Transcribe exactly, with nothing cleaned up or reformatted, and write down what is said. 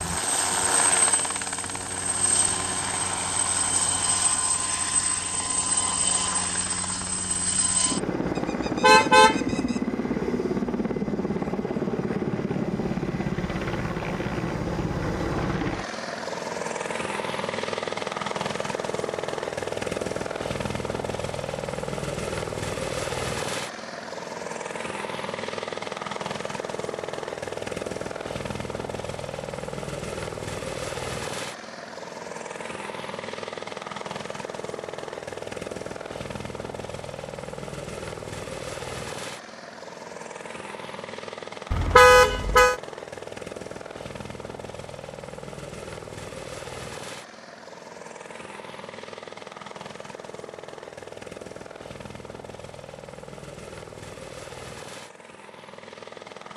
(no speech)